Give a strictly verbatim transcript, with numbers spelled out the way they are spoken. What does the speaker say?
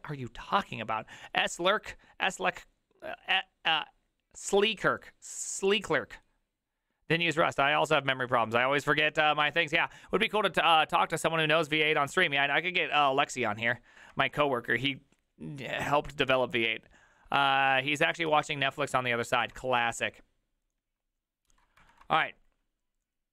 are you talking about? S-Lurk, S-Lurk, uh, uh, Sleekirk, Sleeklerk. Didn't use Rust. I also have memory problems. I always forget uh, my things. Yeah, would be cool to uh, talk to someone who knows V eight on stream. Yeah, I could get uh, Lexi on here, my coworker. He helped develop V eight. Uh, he's actually watching Netflix on the other side. Classic. All right.